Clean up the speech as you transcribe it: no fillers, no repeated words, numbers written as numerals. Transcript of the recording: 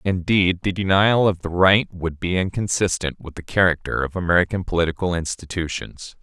Indeed, the denial of the right would be inconsistent with the character of American political institutions.